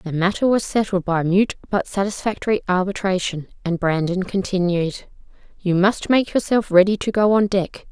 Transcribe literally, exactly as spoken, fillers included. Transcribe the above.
The matter was settled by mute but satisfactory arbitration, and Brandon continued, "You must make yourself ready to go on deck.